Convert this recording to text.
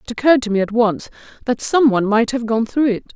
It occurred to me at once that someone might have gone through it.